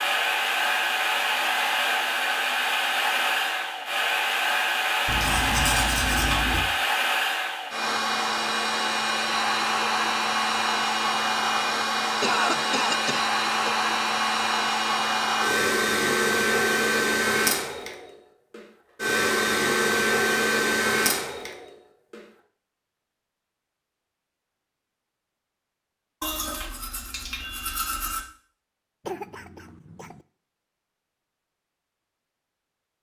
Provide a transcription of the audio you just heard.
(no speech)